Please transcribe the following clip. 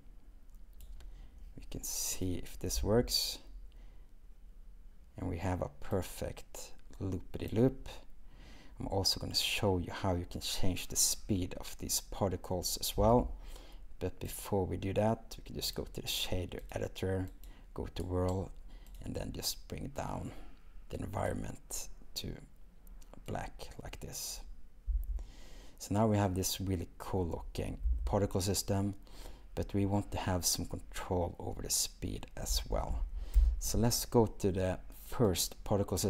We can see if this works. And we have a perfect loop-de-loop. I'm also going to show you how you can change the speed of these particles as well. But before we do that, we can just go to the shader editor, go to World, and then just bring down the environment to black like this. So now we have this really cool looking particle system, but we want to have some control over the speed as well. So let's go to the first particle system